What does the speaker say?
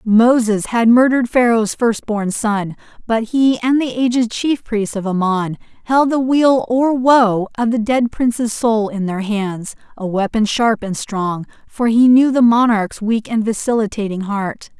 Moses had murdered Pharaoh's firstborn son, but he and the aged chief priests of Ammon held the weal or woe of the dead prince's soul in their hands, a weapon sharp and strong, for he knew the monarch's weak and vacillating heart.